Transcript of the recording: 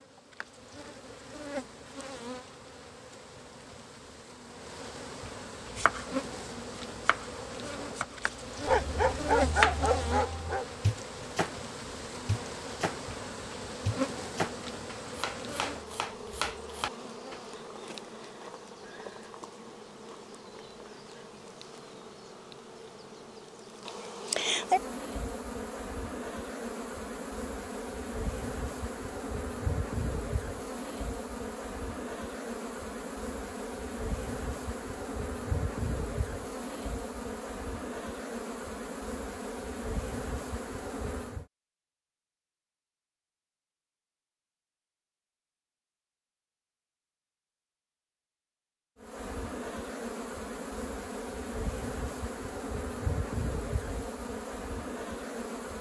(no speech)